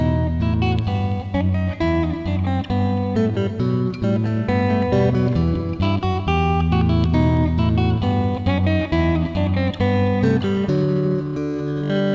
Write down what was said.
(no speech)